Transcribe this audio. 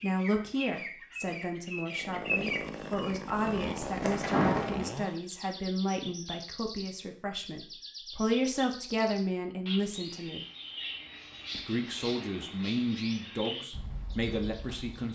"Now look here," said Ventimore, sharply, for it was obvious that Mr. Rapkin's studies had been lightened by copious refreshment. "Pull yourself together, man, and listen to me." Greek soldiers, mangy dogs, mega leprosy